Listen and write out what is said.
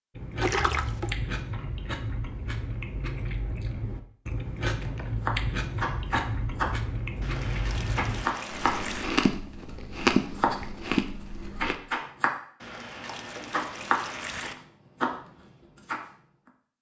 (no speech)